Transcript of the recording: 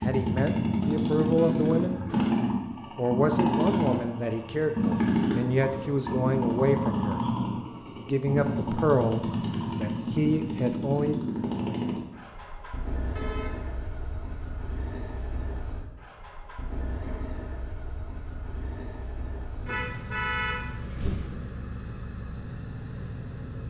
Had he meant the approval of the women? Or was it one woman that he cared for, and yet he was going away from her, giving up the pearl that he had only